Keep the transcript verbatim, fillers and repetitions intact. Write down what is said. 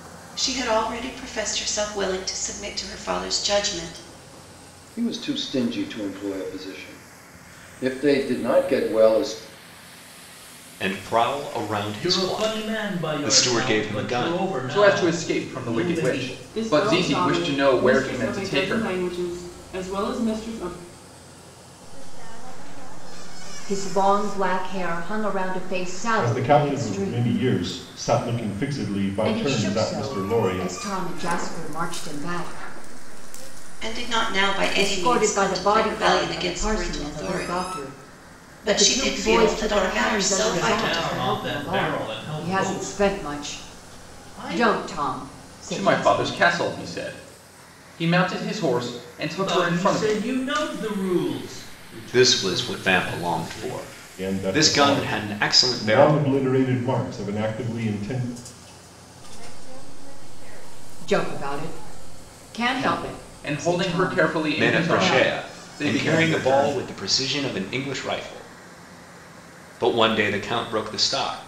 She had already professed herself willing to submit to her father's judgment. He was too stingy to employ a physician. If they did not get well as... and prowl around his flock. The steward gave him a gun, so as to escape from the wicked witch. But Zizi wished to know where he meant to take her. As well as mistress of... His long black hair hung around a face south of the captain of many years sat looking fixedly by turns at Mister Lorry as Tom and Jasper marched him back. And did not now by any means by the body rebellion against parental authority. But she did feel that on a matter so vital. He hasn't spent much. Don't, Tom. To my father's castle, he said. He mounted his horse and took her in front of him. You know the rules. This was what Vampa longed for. This gun had an excellent barrel. Obliterated marks of an actively intended... Joke about it. Can't help it. And holding her carefully in his arms, and carrying the ball with the precision of an English rifle. But one day the Count broke the stock.